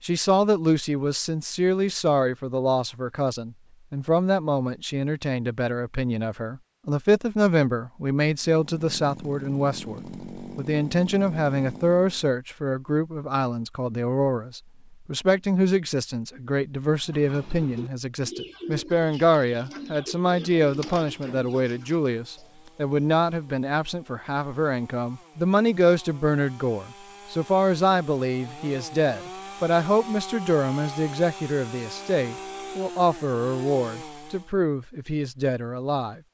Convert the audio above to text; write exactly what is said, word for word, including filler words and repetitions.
She saw that Lucy was sincerely sorry for the loss of her cousin, and from that moment she entertained a better opinion of her. On the fifth of November we made sail to the southward and westward, with the intention of having a thorough search for a group of islands called the Auroras, respecting whose existence a great diversity of opinion has existed. Miss Berengaria had some idea of the punishment that awaited Julius, that would not have been absent for half of her income. The money goes to Bernard Gore. So far as I believe, he is dead, but I hope Mister Durham, as the executor of the estate, will offer a reward to prove if he is dead or alive.